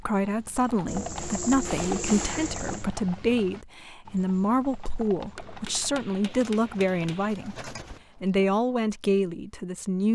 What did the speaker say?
cried out suddenly that nothing would content her but to bathe in the marble pool, which certainly did look very inviting. And they all went gaily to this new